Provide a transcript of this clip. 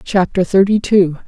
Chapter 32.